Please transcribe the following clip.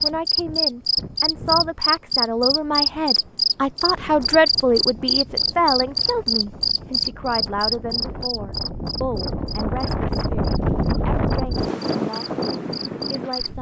When I came in and saw the pack saddle over my head, I thought how dreadful it would be if it fell and killed me." And she cried louder than before. Bold and restless spirit, ever ranking in the loftiest, is like